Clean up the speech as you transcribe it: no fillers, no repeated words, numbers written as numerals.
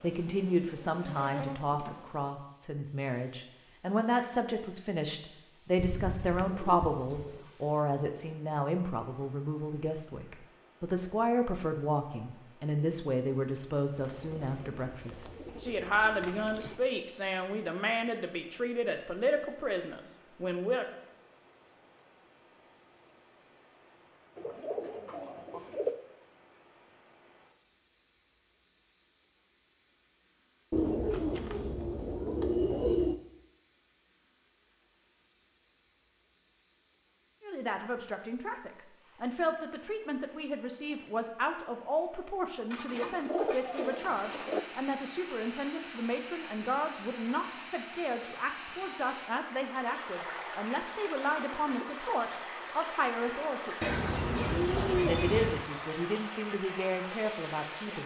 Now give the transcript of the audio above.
They continued for some time to talk of Crofts and his marriage, and when that subject was finished they discussed their own probable, or, as it seemed now, improbable removal to Guestwick. But the Squire preferred walking, and in this way they were disposed of soon after breakfast. She had hardly begun to speak, saying we demanded to be treated as political prisoners, when Whitaker... that of obstructing traffic, and felt that the treatment that we had received was out of all proportion to the offence with which we were charged, and that the superintendent, the matron, and guards would not have dared to act towards us as they had acted, unless they relied upon the support of higher authority. If it is a secret, he didn't seem to be very careful about keeping